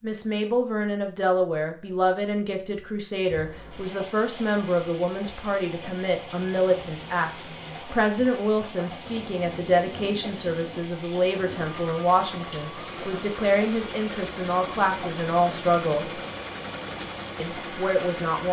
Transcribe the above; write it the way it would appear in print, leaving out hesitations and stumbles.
Miss Mabel Vernon of Delaware, beloved and gifted crusader, was the first member of the Woman's Party to commit a militant act. President Wilson, speaking at the dedication services of the Labor Temple in Washington, was declaring his interest in all classes and all struggles, where it was not won.